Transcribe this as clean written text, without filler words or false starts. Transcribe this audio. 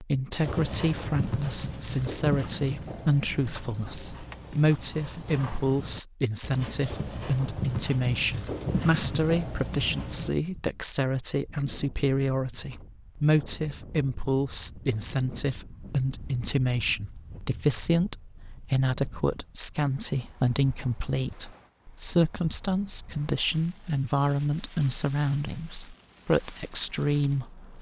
integrity, frankness, sincerity and truthfulness. Motive, impulse, incentive and intimation. Mastery, proficiency, dexterity and superiority. Motive, impulse, incentive and intimation. Deficient, inadequate, scanty and incomplete. Circumstance, condition, environment and surroundings. At extreme,